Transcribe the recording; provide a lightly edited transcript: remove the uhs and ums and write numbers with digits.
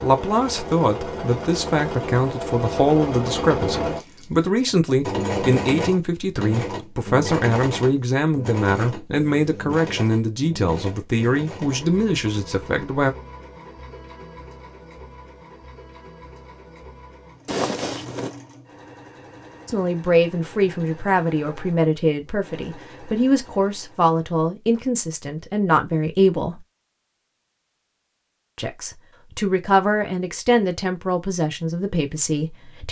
Laplace thought that this fact accounted for the whole of the discrepancy, but recently, in 1853, Professor Adams re-examined the matter and made a correction in the details of the theory which diminishes its effect by brave and free from depravity or premeditated perfidy, but he was coarse, volatile, inconsistent, and not very able to recover and extend the temporal possessions of the papacy,